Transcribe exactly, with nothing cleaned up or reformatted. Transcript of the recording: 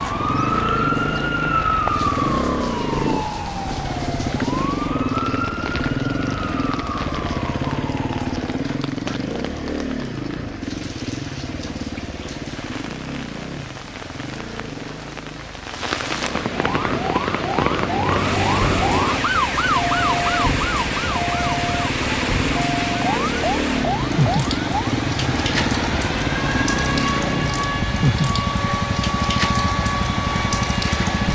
(no speech)